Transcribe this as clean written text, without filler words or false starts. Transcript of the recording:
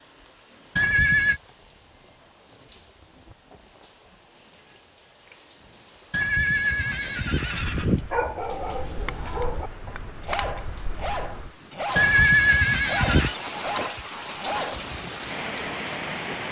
(no speech)